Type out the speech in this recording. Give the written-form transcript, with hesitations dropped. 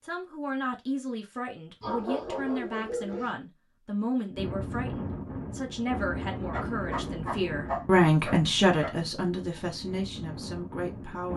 Some who are not easily frightened would yet turn their backs and run the moment they were frightened. Such never had more courage than fear. Rank and shuddered as under the fascination of some great power.